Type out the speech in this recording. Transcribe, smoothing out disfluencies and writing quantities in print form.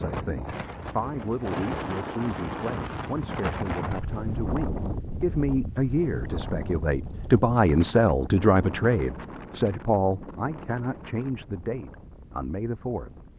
I think. 5 little weeks will soon be fled. One scarcely will have time to wink. Give me a year to speculate, to buy and sell, to drive a trade. Said Paul, I cannot change the date. On May the 4th,